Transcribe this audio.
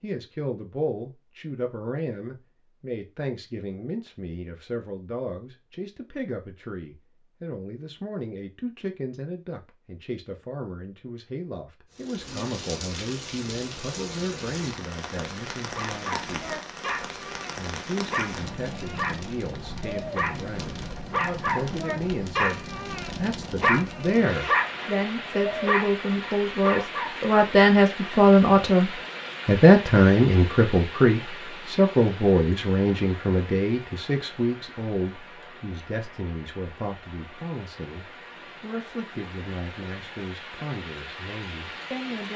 He has killed a bull, chewed up a ram, made Thanksgiving mincemeat of several dogs, chased a pig up a tree, and only this morning ate 2 chickens and a duck, and chased a farmer into his hayloft. It was comical how those 2 men puzzled their brains about that missing commodity. And Houston detectives and Neil stamped their ground, Bob pointed at me and said, "That's the beef there." "Then," said Theobald in a cold voice, "what then has befallen Otto?" At that time, in Cripple Creek, several boys ranging from a day to 6 weeks old, whose destinies were thought to be promising, were afflicted with my master's ponderous name.